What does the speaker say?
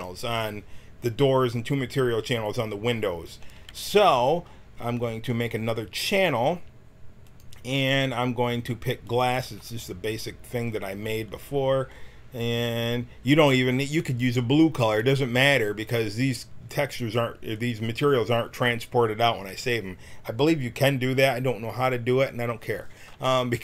on the doors and 2 material channels on the windows. So I'm going to make another channel, and I'm going to pick glass. It's just a basic thing that I made before, and you could use a blue color. It doesn't matter, because these materials aren't transported out when I save them. I believe you can do that. I don't know how to do it, and I don't care,